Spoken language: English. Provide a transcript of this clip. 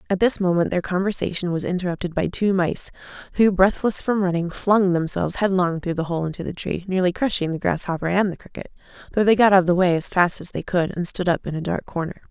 At this moment, their conversation was interrupted by 2 mice, who, breathless from running, flung themselves headlong through the hole into the tree, nearly crushing the grasshopper and the cricket, though they got out of the way as fast as they could and stood up in a dark corner.